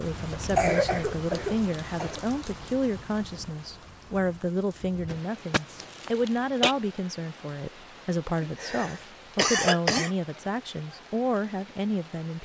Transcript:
from the separation of the little finger, have its own peculiar consciousness, whereof the little finger knew nothing, it would not at all be concerned for it, as a part of itself, or could own any of its actions, or have any of them